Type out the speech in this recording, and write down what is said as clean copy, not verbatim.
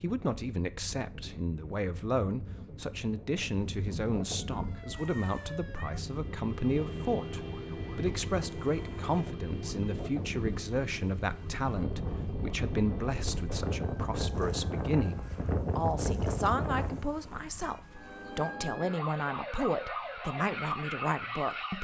He would not even accept, in the way of loan, such an addition to his own stock as would amount to the price of a company of foot, but expressed great confidence in the future exertion of that talent which had been blessed with such a prosperous beginning. "I'll sing a song I composed myself. Don't tell anyone I'm a poet. They might want me to write a book.